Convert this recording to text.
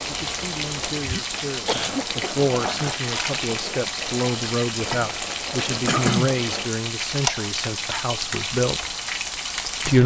You could see the interior clearly. The floor sinking a couple of steps below the road without, which had become raised during the centuries since the house was built.